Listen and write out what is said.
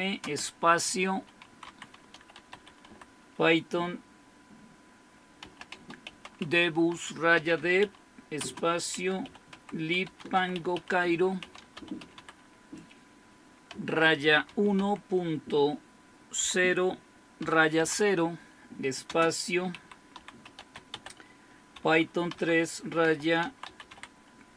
espacio Python debus raya dev espacio lib pango cairo raya 1.0 raya 0 espacio Python 3 raya